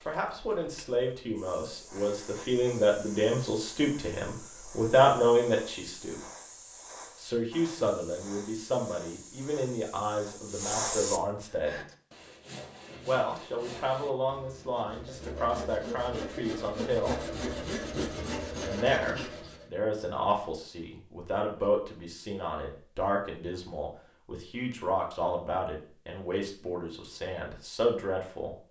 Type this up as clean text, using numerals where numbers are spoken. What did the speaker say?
Perhaps what enslaved Hugh most was the feeling that the damsel stooped to him without knowing that she stooped. Sir Hugh Sutherland would be somebody even in the eyes of the master of Arnstead. Well, shall we travel along this line just across that crown of trees on the hill? And there is an awful sea, without a boat to be seen on it, dark and dismal, with huge rocks all about it, and waste borders of sand, so dreadful